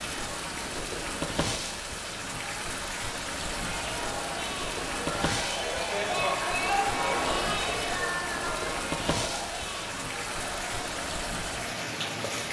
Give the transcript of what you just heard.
(no speech)